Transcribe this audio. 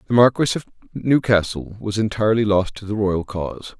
The Marquess of Newcastle was entirely lost to the royal cause.